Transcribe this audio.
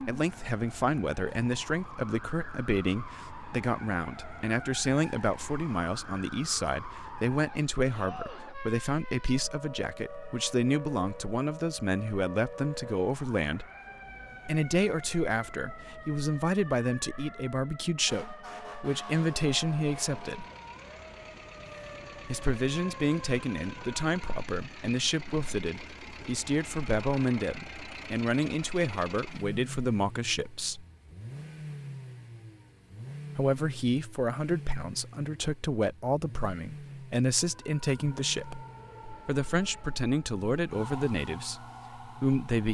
At length, having fine weather and the strength of the current abating, they got round, and after sailing about 40 miles on the east side, they went into a harbor, where they found a piece of a jacket, which they knew belonged to one of those men who had left them to go overland. And a day or two after, he was invited by them to eat a barbecued shoat, which invitation he accepted. His provisions being taken in, the time proper, and the ship well fitted, he steered for Bab el-Mandeb, and running into a harbor, waited for the Malca ships. However, he, for 100 pounds, undertook to wet all the priming, and assist in taking the ship. For the French pretending to lord it over the natives, whom they